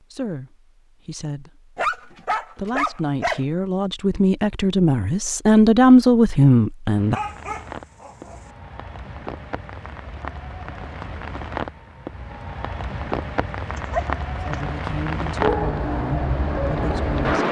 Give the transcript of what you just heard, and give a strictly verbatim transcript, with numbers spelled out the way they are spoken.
"Sir," he said, "the last night here lodged with me Ector de Maris, and a damsel with him, and..."